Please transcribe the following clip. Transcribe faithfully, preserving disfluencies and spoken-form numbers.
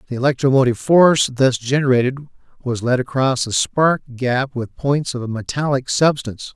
The electromotive force thus generated was led across a spark gap with points of a metallic substance.